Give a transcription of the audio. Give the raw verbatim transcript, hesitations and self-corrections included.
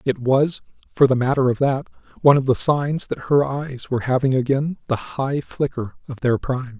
It was, for the matter of that, one of the signs that her eyes were having again the high flicker of their prime.